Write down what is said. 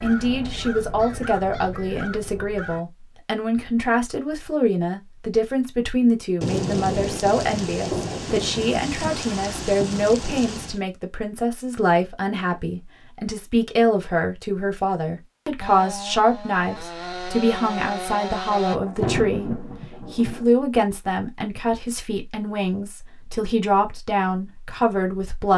Indeed, she was altogether ugly and disagreeable, and when contrasted with Florina, the difference between the two made the mother so envious that she and Troutina spared no pains to make the princess's life unhappy, and to speak ill of her to her father. He had caused sharp knives to be hung outside the hollow of the tree. He flew against them and cut his feet and wings, till he dropped down, covered with blood.